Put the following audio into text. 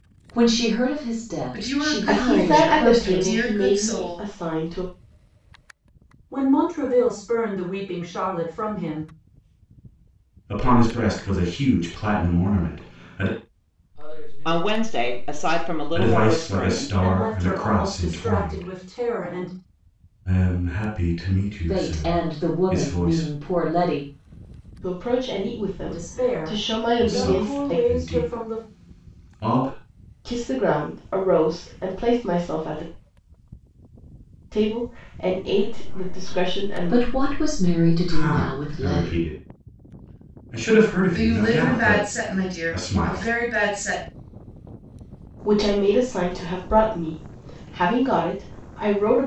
When she heard of his death, she made me a sign to... When Montraville spurned the weeping Charlotte from him, upon his breast was a huge platinum ornament. On Wednesday, aside from a little device like a star and a cross distracted with terror and... I am happy to meet you, Fate sir. And the woman, meaning poor Letty, to approach and eat with them, despair, to show my obedience, raised her from the... Up. Kissed the ground, arose, and placed myself at the table, and ate with discretion and... But what was Mary to do now with Letty? I should have heard of you. You live in a bad set, my dear. A very bad set. Which I made a sign to have brought me. Having got it, I wrote